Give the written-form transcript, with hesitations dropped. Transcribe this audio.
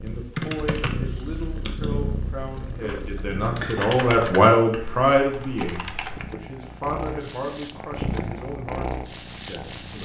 In the boy, his little curl-crowned head, did there not sit all that wild pride of being, which his father had hardly crushed in his own heart? Yes.